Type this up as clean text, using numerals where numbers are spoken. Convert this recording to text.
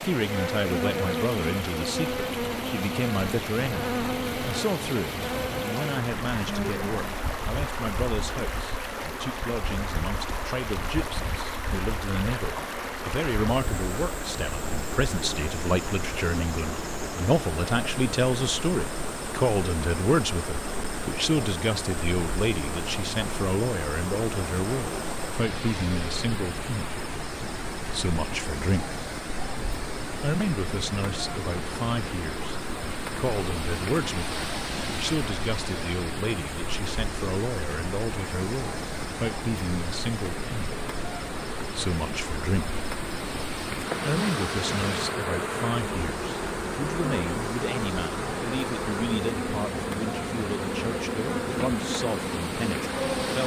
Keyring and I would let my brother into the secret. She became my bitter enemy. I saw through it, and when I had managed to get work, I left my brother's house and took lodgings amongst a tribe of gypsies who lived in the neighbourhood. A very remarkable work, Stella, in the present state of light literature in England. A novel that actually tells a story, called and had words with her, which so disgusted the old lady that she sent for a lawyer and altered her will, without leaving me a single penny. So much for drink. I remained with this nurse about 5 years, called and had words with her, which so disgusted the old lady that she sent for a lawyer and altered her will, without leaving me a single penny. So much for drink. I remained with this nurse about 5 years. Would remain, would any man, believe that you really did part from Winterfield at the church door? One soft and penetrant,